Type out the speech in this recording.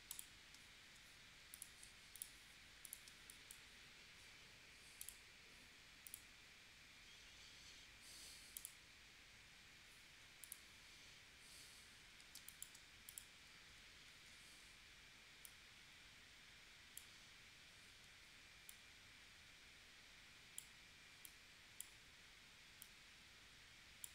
(no speech)